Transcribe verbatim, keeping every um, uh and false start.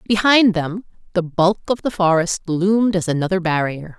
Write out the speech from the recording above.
Behind them, the bulk of the forest loomed as another barrier.